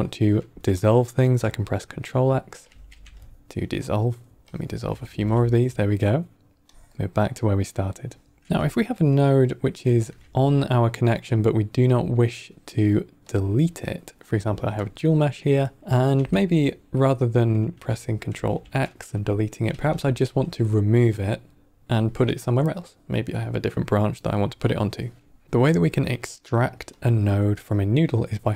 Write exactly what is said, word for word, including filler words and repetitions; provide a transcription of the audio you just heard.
want to dissolve things, I can press Control X to dissolve. Let me dissolve a few more of these. There we go. We're back to where we started. Now, if we have a node which is on our connection, but we do not wish to delete it, for example, I have a dual mesh here, and maybe rather than pressing Control X and deleting it, perhaps I just want to remove it and put it somewhere else. Maybe I have a different branch that I want to put it onto. The way that we can extract a node from a noodle is by